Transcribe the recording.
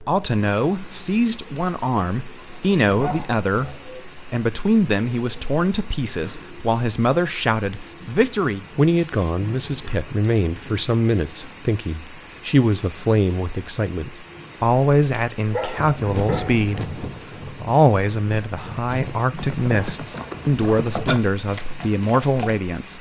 Autonoe seized one arm, Ino the other, and between them he was torn to pieces, while his mother shouted, "Victory!" When he had gone, Mrs. Pet remained for some minutes thinking. She was aflame with excitement. Always at incalculable speed, always amid the high Arctic mists, endure the splendors of the immortal radiance.